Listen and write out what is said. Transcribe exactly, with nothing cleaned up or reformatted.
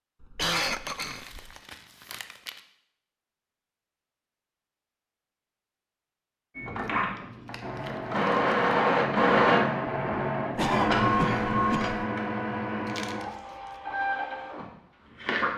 (no speech)